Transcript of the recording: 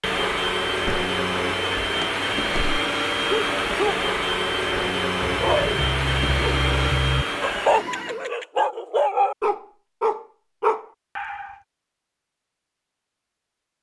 (no speech)